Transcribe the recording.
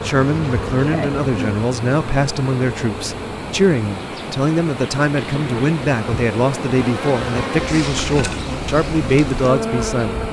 Sherman, McClernand, and other generals now passed among their troops, cheering them, telling them that the time had come to win back what they had lost the day before and that victory was sure. Sharply bade the dogs be silent.